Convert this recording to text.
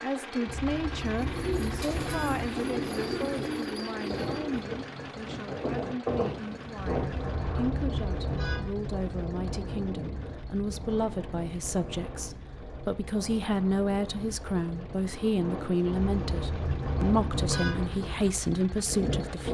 As to its nature, insofar as it is referred to the mind only, we shall presently inquire. King Kojata ruled over a mighty kingdom, and was beloved by his subjects. But because he had no heir to his crown, both he and the queen lamented, and mocked at him, and he hastened in pursuit of the